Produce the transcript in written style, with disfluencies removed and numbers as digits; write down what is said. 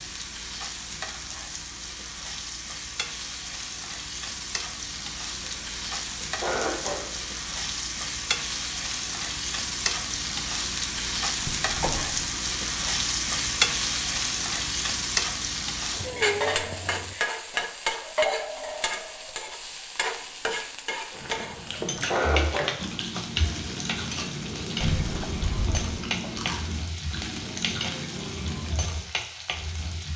(no speech)